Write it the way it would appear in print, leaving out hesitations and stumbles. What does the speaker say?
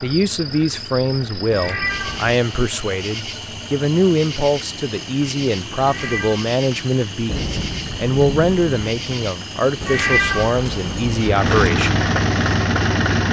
The use of these frames will, I am persuaded, give a new impulse to the easy and profitable management of bees, and will render the making of artificial swarms an easy operation.